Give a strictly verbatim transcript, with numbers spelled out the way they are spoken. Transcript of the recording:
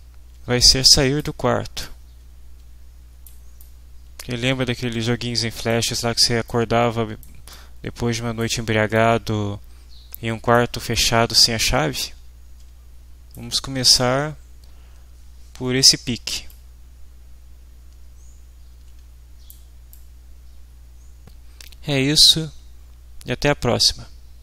vai ser sair do quarto. Quem lembra daqueles joguinhos em flashes lá que você acordava depois de uma noite embriagado em um quarto fechado sem a chave? Vamos começar por esse pique. É isso e até a próxima.